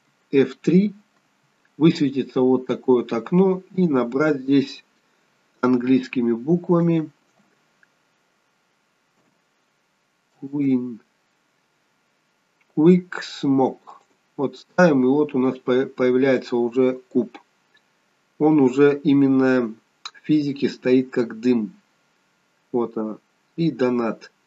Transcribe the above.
F3, высветится вот такое вот окно, и набрать здесь английскими буквами Quick Smoke. Вот ставим, и вот у нас появляется уже куб. Он уже именно в физике стоит как дым. Вот он. И донат.